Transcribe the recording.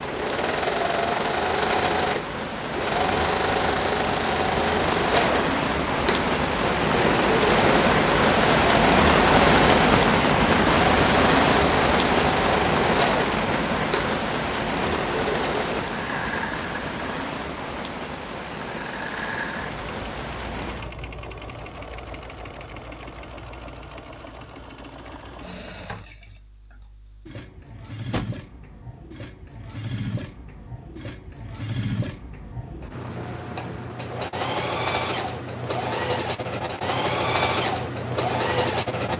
(no speech)